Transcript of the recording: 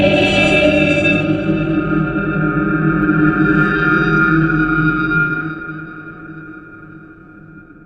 (no speech)